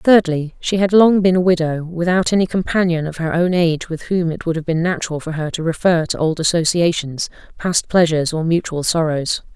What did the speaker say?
Thirdly, she had long been a widow, without any companion of her own age with whom it would have been natural for her to refer to old associations, past pleasures or mutual sorrows.